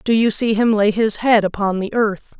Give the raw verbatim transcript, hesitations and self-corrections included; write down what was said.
Do you see him lay his head upon the earth?